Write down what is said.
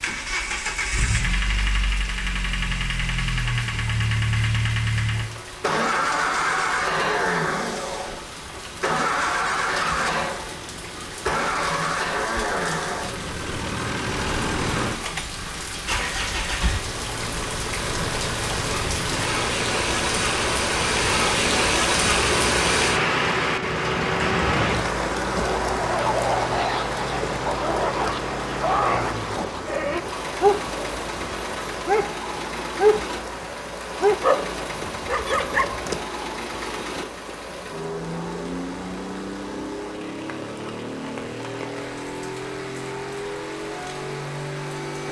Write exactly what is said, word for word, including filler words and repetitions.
(no speech)